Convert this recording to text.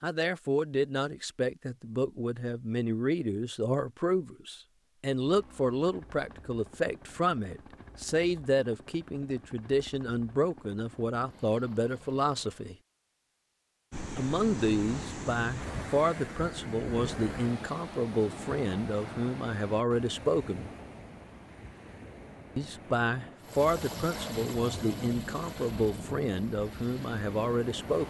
I therefore did not expect that the book would have many readers or approvers, and looked for little practical effect from it, save that of keeping the tradition unbroken of what I thought a better philosophy. Among these, by far the principal was the incomparable friend of whom I have already spoken. By far the principal was the incomparable friend of whom I have already spoken.